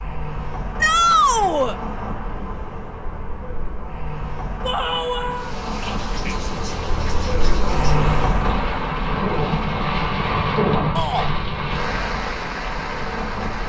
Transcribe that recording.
No!